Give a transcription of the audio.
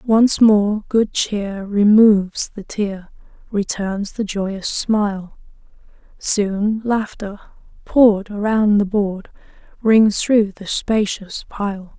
Once more good cheer removes the tear, returns the joyous smile. Soon laughter, poured around the board, rings through the spacious pile.